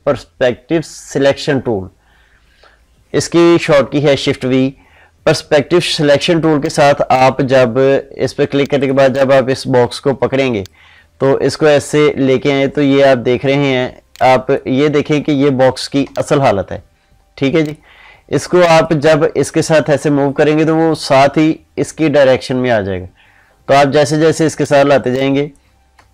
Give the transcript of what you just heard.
Perspective selection tool, इसकी short की है shift we. Perspective selection tool के साथ आप जब इस पर क्लिक करने के बाद जब आप इस बॉक्स को पकड़ेंगे तो इसको ऐसे लेके आए तो ये आप देख रहे हैं, आप ये देखें कि ये बॉक्स की असल हालत है, ठीक है जी। इसको आप जब इसके साथ ऐसे मूव करेंगे तो वो साथ ही इसकी डायरेक्शन में आ जाएगा। तो आप जैसे जैसे इसके साथ लाते जाएंगे